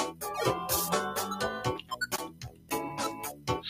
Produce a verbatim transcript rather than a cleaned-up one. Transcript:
(no speech)